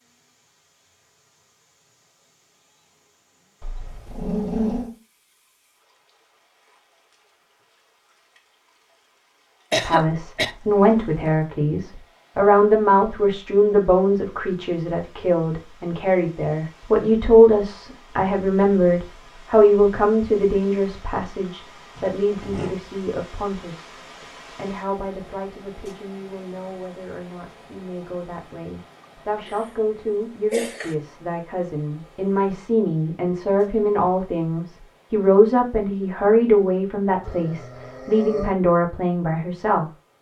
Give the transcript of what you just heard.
Pallas and went with Heracles. Around the mouth were strewn the bones of creatures it had killed and carried there. What you told us I have remembered, how you will come to the dangerous passage that leads into the Sea of Pontus, and how by the flight of a pigeon you will know whether or not you may go that way. Thou shalt go to Eurystheus thy cousin, in Mycenae, and serve him in all things. He rose up and he hurried away from that place, leaving Pandora playing by herself.